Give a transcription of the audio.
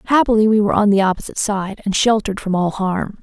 Happily, we were on the opposite side and sheltered from all harm.